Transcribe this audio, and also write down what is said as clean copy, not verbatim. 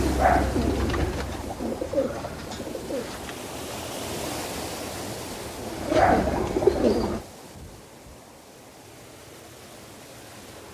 (no speech)